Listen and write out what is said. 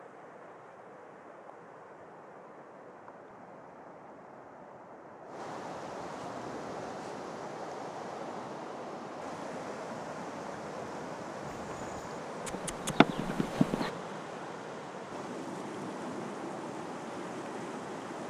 (no speech)